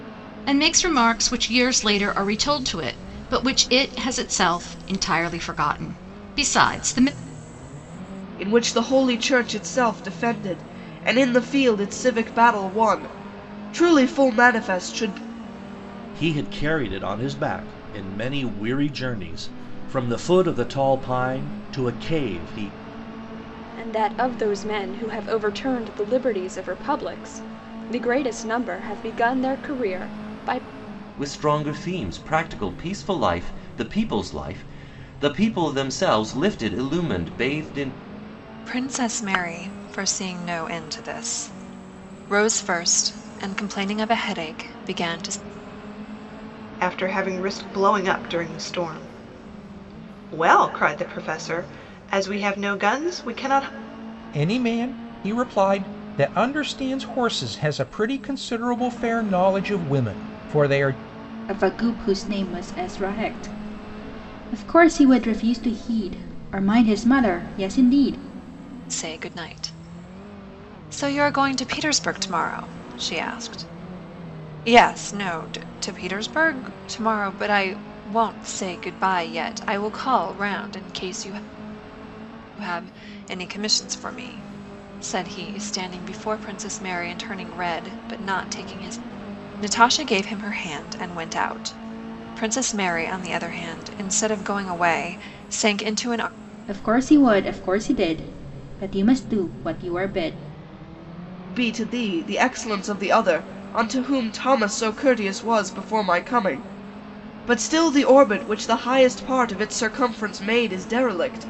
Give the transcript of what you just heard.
and makes remarks which years later are retold to it, but which it has itself entirely forgotten. Besides, the in which the Holy Church itself defended, and in the field its civic battle won, truly full manifest should he had carried it on his back in many weary journeys, from the foot of the tall pine to a cave he and that of those men who have overturned the liberties of republics, the greatest number have begun their career by with stronger themes, practical, peaceful life, the people's life, the people themselves lifted, illumined, bathed in. Princess Mary, foreseeing no end to this, rose first, and complaining of a headache, began to after having risked blowing up during the storm. "Well," cried the professor, "as we have no guns, we cannot." "Any man," he replied, "that understands horses has a pretty considerable fair knowledge of women, for they are of a goop whose name was Ezra Hecht." Of course he would refuse to heed, or mind his mother, yes indeed. Say good night. "So you are going to Petersburg tomorrow?" she asked. "Yes, no, to Petersburg tomorrow, but I won't say goodbye yet. I will call round in case you have any commissions for me," said he, standing before Princess Mary and turning red, but not taking his. Natasha gave him her hand and went out. Princess Mary, on the other hand, instead of going away, sank into an. "Of course he would, of course he did, but you must do what you are bid. Be to thee the excellence of the other, unto whom Thomas so courteous was before my coming. But still the orbit which the highest part of its circumference made is derelict,